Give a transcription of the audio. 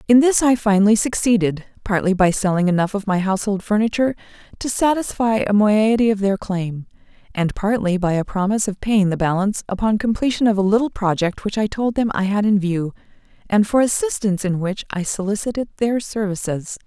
In this I finally succeeded, partly by selling enough of my household furniture to satisfy a moiety of their claim, and partly by a promise of paying the balance upon completion of a little project which I told them I had in view, and for assistance in which I solicited their services.